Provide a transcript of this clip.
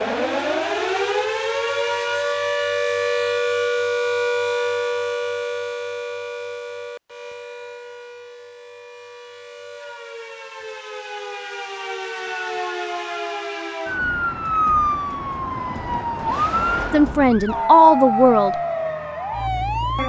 Friend in all the world.